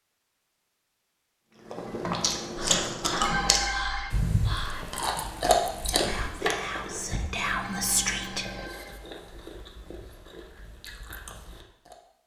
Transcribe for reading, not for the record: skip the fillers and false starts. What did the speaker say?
Down the street.